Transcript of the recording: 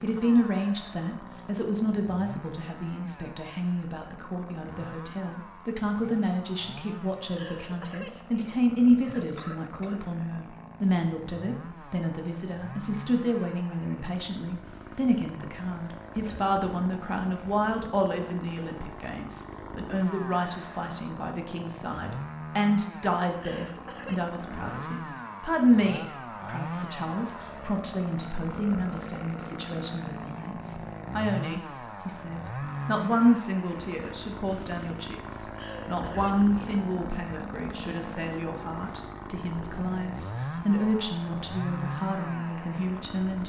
It had been arranged that, as it was not advisable to have the inspector hanging about the courtyard of the hotel, the clerk or the manager should keep watch over the Countess and detain any visitors who might call upon her. The man looked at it, then at the visitor as he stood there waiting rather impatiently, then again at the card. His father won the crown of Wild Olive in the Olympic Games, and earned the right of fighting by the king's side, and died there, and I was proud of him. "Pardon me," cried Sir Charles, promptly interposing and understanding the situation at a glance. "Ione," he said, "not one single tear should course down your cheeks. Not one single pang of grief should assail your heart." To him of Callias, and urged him not to be over hard on the lad when he returned.